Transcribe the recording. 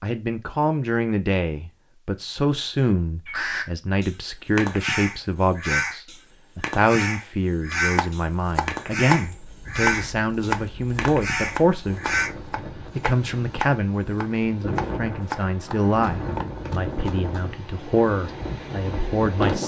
I had been calm during the day, but so soon as night obscured the shapes of objects, 1,000 fears rose in my mind. Again there is a sound as of a human voice, but hoarser. It comes from the cabin where the remains of Frankenstein still lie. My pity amounted to horror. I abhorred myself.